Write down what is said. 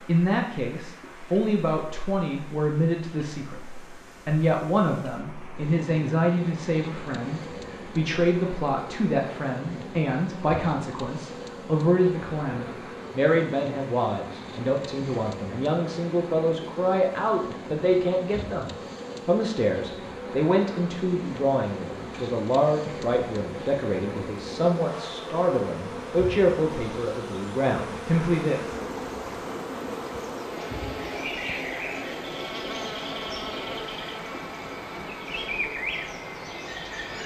In that case, only about 20 were admitted to the secret, and yet one of them, in his anxiety to save a friend, betrayed the plot to that friend and, by consequence, averted the calamity. Married men have wives and don't seem to want them, and young single fellows cry out that they can't get them. From the stairs, they went into the drawing room, which was a large, bright room decorated with a somewhat startling, though cheerful paper of a blue ground. Complete it.